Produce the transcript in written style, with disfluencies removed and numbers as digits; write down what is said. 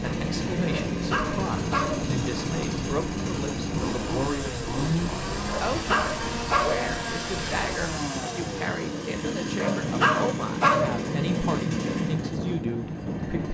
Exclamations, surprise, and dismay broke from the lips of the warriors only. "Oh, where is the dagger you carried into the chamber of Omai?" "Have any party that thinks as you do.